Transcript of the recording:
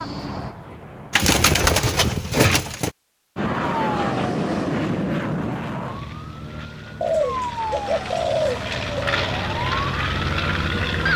(no speech)